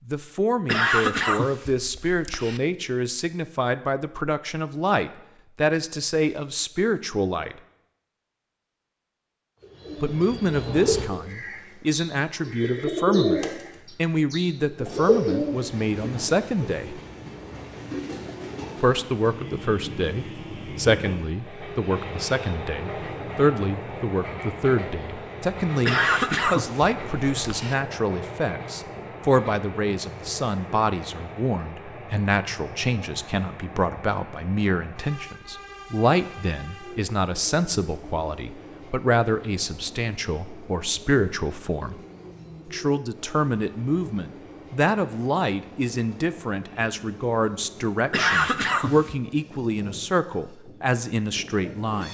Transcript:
The forming, therefore, of this spiritual nature is signified by the production of light, that is to say, of spiritual light. But movement of this kind is an attribute of the firmament, and we read that the firmament was made on the second day. First, the work of the first day. Secondly, the work of the second day. Thirdly, the work of the third day. Secondly, because light produces natural effects, for by the rays of the sun bodies are warmed, and natural changes cannot be brought about by mere intentions. Light, then, is not a sensible quality, but rather a substantial or spiritual form. Natural determinate movement, that of light, is indifferent as regards direction, working equally in a circle as in a straight line.